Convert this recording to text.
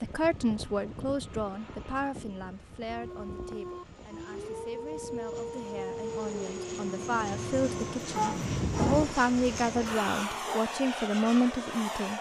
The curtains were close drawn, the paraffin lamp flared on the table, and as the savory smell of the hare and onions on the fire filled the kitchen, the whole family gathered round, watching for the moment of eating.